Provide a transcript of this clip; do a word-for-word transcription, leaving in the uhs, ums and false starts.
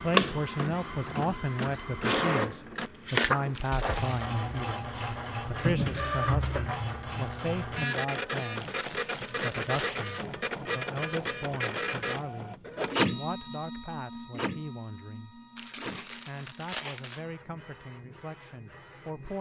The place where she knelt was often wet with her tears. The time passed by unheeded. Patricius, her husband, was safe in God's hands. But Augustine, her eldest born of Arlene, in what dark paths was he wandering? And that was a very comforting reflection for poor